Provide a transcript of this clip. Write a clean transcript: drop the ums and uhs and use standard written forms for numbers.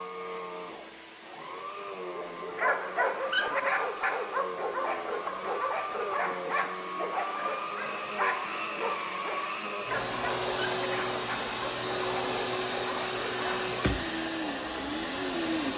(no speech)